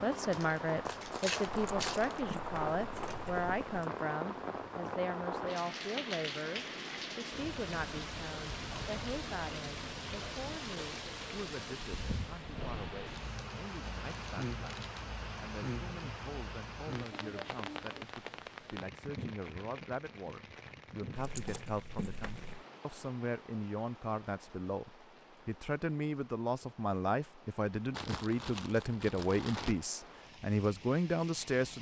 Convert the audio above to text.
"But," said Margaret, "if the people struck, as you call it, where I come from, as they are mostly all field laborers, the seed would not be sown, the hay got in, the corn reaped." It was a distance not too far away, only night time, and there were so many holes and corners here of house that it would be like searching a rabbit warren. "You'll have to get help from the company somewhere in yon car that's below. He threatened me with the loss of my life if I didn't agree to let him get away in peace, and he was going down the stairs to